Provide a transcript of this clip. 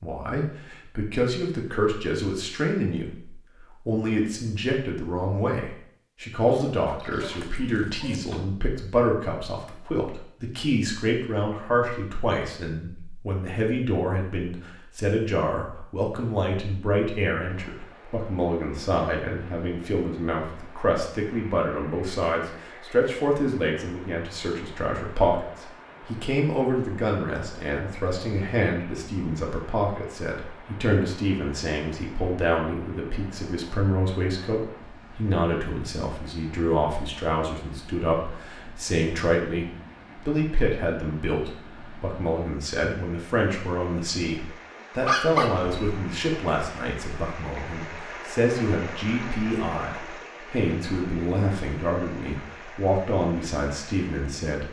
Why? Because you have the cursed Jesuit strain in you, only it's injected the wrong way. She calls the doctor, Sir Peter Teasel, and picks buttercups off the quilt. The key scraped round harshly twice, and when the heavy door had been set ajar, welcome light and bright air entered. Buck Mulligan sighed, and having filled his mouth with a crust thickly buttered on both sides, stretched forth his legs and began to search his trouser pockets. He came over to the gun rest, and, thrusting a hand into Stephen's upper pocket, said, he turned to Stephen, saying as he pulled down neatly the peaks of his primrose waistcoat. He nodded to himself as he drew off his trousers and stood up, saying tritely, Billy Pitt had them built, Buck Mulligan said, when the French were on the sea. That fellow I was with in the ship last night, said Buck Mulligan, says you have GPI. Haines, who had been laughing guardedly, walked on beside Stephen and said,